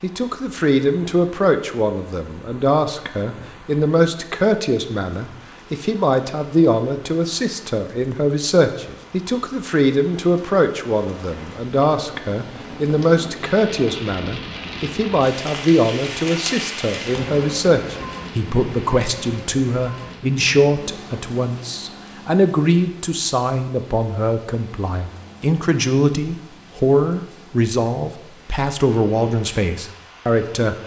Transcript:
He took the freedom to approach one of them and ask her, in the most courteous manner, if he might have the honour to assist her in her researches. He took the freedom to approach one of them and ask her, in the most courteous manner, if he might have the honour to assist her in her researches. He put the question to her, in short, at once, and agreed to sign upon her compliance. Incredulity, horror, resolve passed over Waldron's face. Character